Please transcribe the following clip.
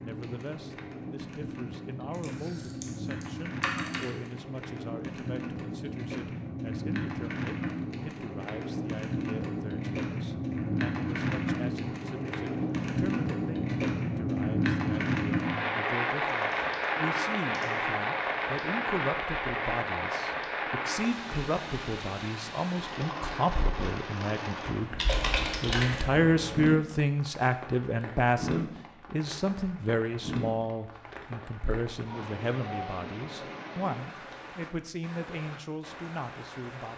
Nevertheless, this differs in our mode of conception, for inasmuch as our intellect considers it as indeterminate, it derives the idea of their space, and inasmuch as it considers it determinately, it derives the idea of their difference. We see, in fact, that incorruptible bodies exceed corruptible bodies almost incomparably in magnitude, for the entire sphere of things active and passive is something very small in comparison with the heavenly bodies. 1. It would seem that angels do not assume bodies.